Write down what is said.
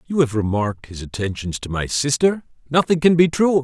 You have remarked his attentions to my sister? Nothing can be truer.